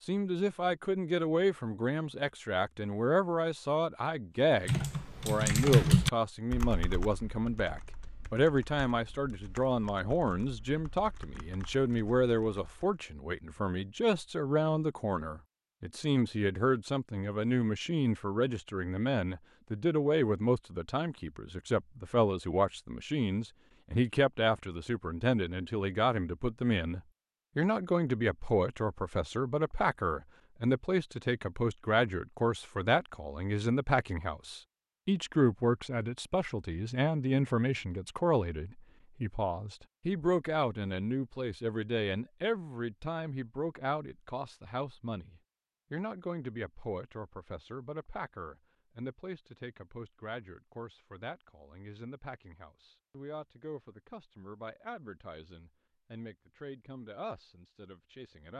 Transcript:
Seemed as if I couldn't get away from Graham's extract, and wherever I saw it, I gagged, for I knew it was costing me money that wasn't coming back. But every time I started to draw on my horns, Jim talked to me and showed me where there was a fortune waiting for me just around the corner. It seems he had heard something of a new machine for registering the men that did away with most of the timekeepers except the fellows who watched the machines, and he kept after the superintendent until he got him to put them in. You're not going to be a poet or professor, but a packer, and the place to take a postgraduate course for that calling is in the packing house. Each group works at its specialties, and the information gets correlated. He paused. He broke out in a new place every day, and every time he broke out it cost the house money. You're not going to be a poet or professor, but a packer, and the place to take a postgraduate course for that calling is in the packing house. We ought to go for the customer by advertising, and make the trade come to us instead of chasing it out.